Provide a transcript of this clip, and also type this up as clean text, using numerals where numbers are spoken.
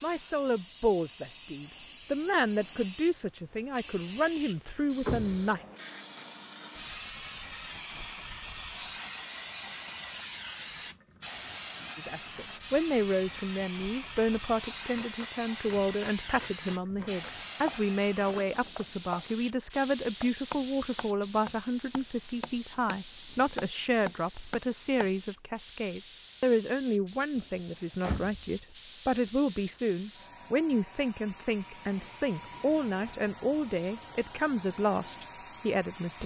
My soul abhors that deed. The man that could do such a thing, I could run him through with a knife. When they rose from their knees, Bonaparte extended his hand to Waldo and patted him on the head. As we made our way up the Sabaki, we discovered a beautiful waterfall about 150 feet high. Not a sheer drop, but a series of cascades. There is only one thing that is not right yet, but it will be soon. When you think and think and think all night and all day, it comes at last, he added mysteriously.